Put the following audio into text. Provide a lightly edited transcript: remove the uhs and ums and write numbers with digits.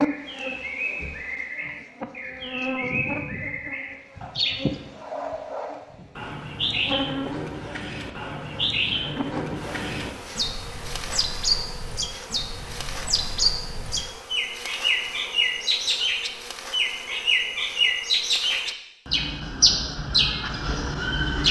(no speech)